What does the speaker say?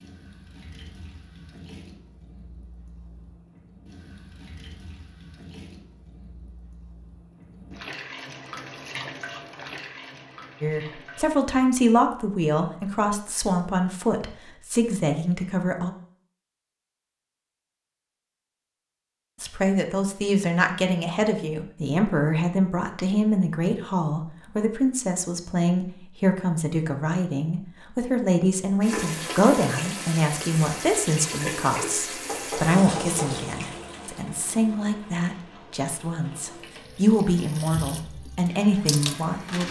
Several times he locked the wheel and crossed the swamp on foot, zigzagging to cover all. Let's pray that those thieves are not getting ahead of you. The emperor had them brought to him in the great hall, where the princess was playing Here Comes the Duke a-Riding with her ladies in waiting. Go down and ask him what this instrument costs, but I won't kiss him again. And sing like that just once. You will be immortal, and anything you want will